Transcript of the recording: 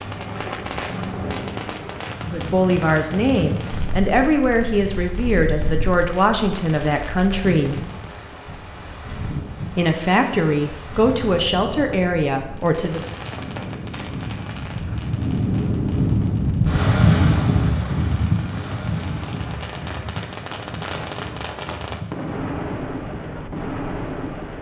With Bolivar's name, and everywhere he is revered as the George Washington of that country. In a factory, go to a shelter area or to the